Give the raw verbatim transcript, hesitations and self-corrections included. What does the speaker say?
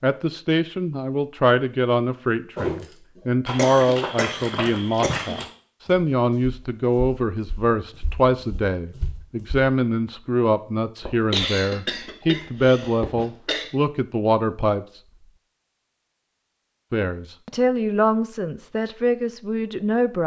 At the station, I will try to get on a freight train, and tomorrow I shall be in Moscow. Semyon used to go over his verst twice a day, examine and screw up nuts here and there, keep the bed level, look at the water pipes. Bears. I tell you long since that Fergus wooed no bride.